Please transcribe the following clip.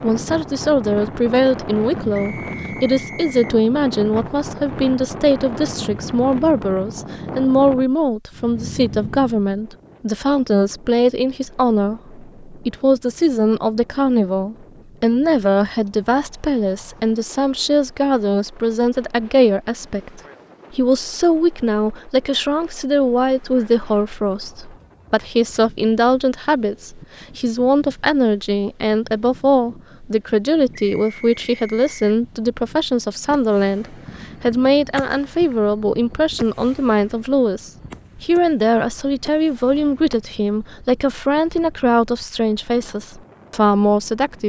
When such disorders prevailed in Wicklow, it is easy to imagine what must have been the state of districts more barbarous and more remote from the seat of government. The fountains played in his honour. It was the season of the carnival, and never had the vast palace and the sumptuous gardens presented a gayer aspect. He was so weak now, like a shrunk cedar white with the hoar frost. But his self-indulgent habits, his want of energy, and, above all, the credulity with which he had listened to the professions of Sunderland, had made an unfavourable impression on the mind of Lewis. Here and there a solitary volume greeted him, like a friend in a crowd of strange faces. Far more seductive